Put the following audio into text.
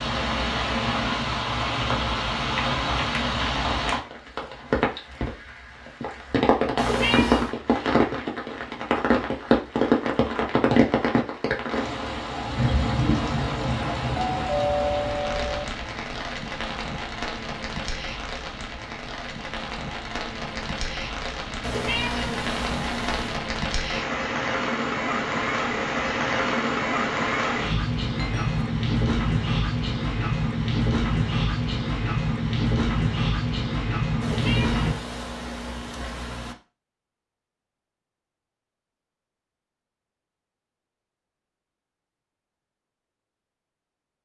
(no speech)